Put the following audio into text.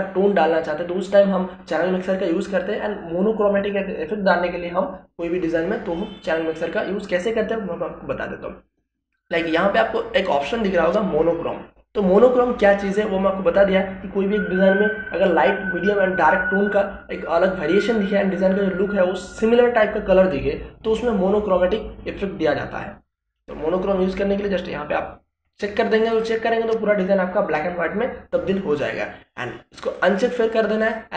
Tone डालना चाहते हैं तो उस टाइम हम चैनल मिक्सर का यूज़ करते हैं। एंड मोनोक्रोमेटिक इफेक्ट डालने के लिए हम कोई भी डिज़ाइन में तो हम चैनल मिक्सर का यूज़ कैसे करते हैं मैं आपको बता देता हूँ। लाइक यहाँ पे आपको एक ऑप्शन दिख रहा होगा मोनोक्रोम। तो मोनोक्रोम क्या चीज़ है वो मैं आपको बता दिया कि कोई भी एक डिज़ाइन में अगर light, medium and dark tone का एक अलग वेरिएशन दिखे एंड डिज़ाइन का जो लुक है वो सिमिलर टाइप का कलर दिखे तो उसमें मोनोक्रोमेटिक इफेक्ट दिया जाता है। तो मोनोक्रोम यूज़ करने के लिए जस्ट यहाँ पे आप चेक कर देंगे, तो चेक करेंगे तो पूरा डिज़ाइन आपका ब्लैक एंड व्हाइट में तब्दील हो जाएगा। एंड इसको अनचेक फिर कर देना है